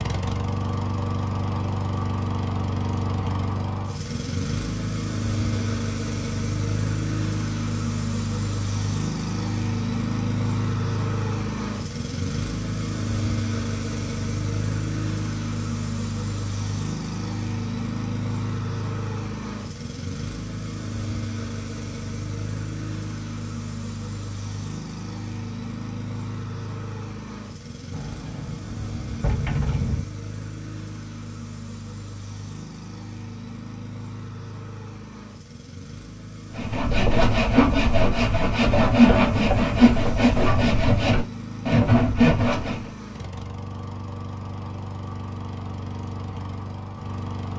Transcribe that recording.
(no speech)